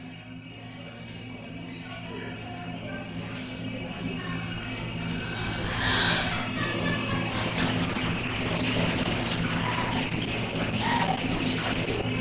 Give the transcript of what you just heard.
(no speech)